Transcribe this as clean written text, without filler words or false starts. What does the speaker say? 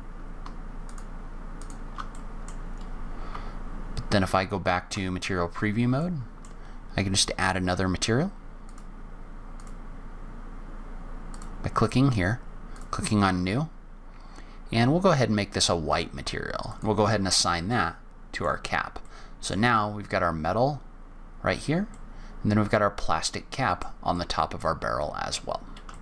But then if I go back to material preview mode, I can just add another material by clicking here, clicking on new, and we'll go ahead and make this a white material. We'll go ahead and assign that to our cap. So now we've got our metal right here, and then we've got our plastic cap on the top of our barrel as well.